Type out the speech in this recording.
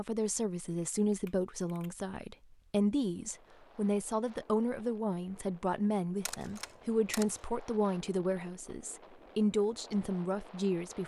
for their services as soon as the boat was alongside, and these, when they saw that the owner of the wines had brought men with them who would transport the wine to the warehouses, indulged in some rough jeers before